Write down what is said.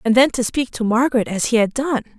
and then to speak to Margaret as he had done.